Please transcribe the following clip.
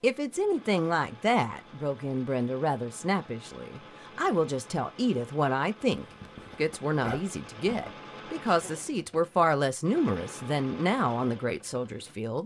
"If it's anything like that," broke in Brenda rather snappishly, "I will just tell Edith what I think." Tickets were not easy to get, because the seats were far less numerous than now on the great soldiers' field.